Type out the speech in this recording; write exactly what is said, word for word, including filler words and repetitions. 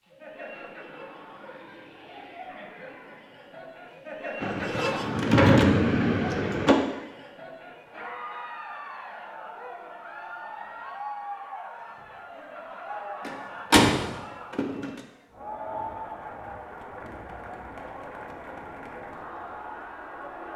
(no speech)